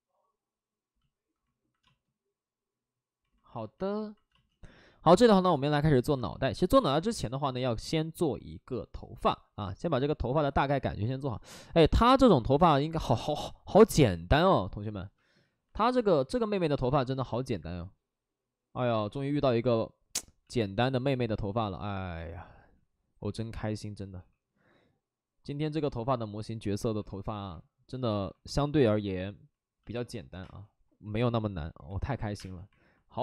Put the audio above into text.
好的，好，这里的话呢，我们来开始做脑袋。其实做脑袋之前的话呢，要先做一个头发啊，先把这个头发的大概感觉先做好。哎，他这种头发应该好简单哦，同学们，他这个妹妹的头发真的好简单哦。哎呀，终于遇到一个简单的妹妹的头发了，哎呀，我真开心，真的。今天这个头发的模型角色的头发真的相对而言比较简单啊，没有那么难，我太开心了。